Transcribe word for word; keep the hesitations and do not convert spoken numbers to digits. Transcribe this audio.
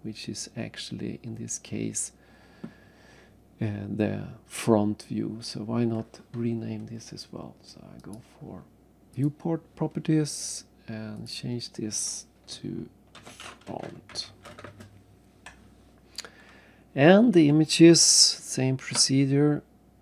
which is actually in this case uh, the front view. So why not rename this as well? So I go for viewport properties and change this to front. And the images, same procedure.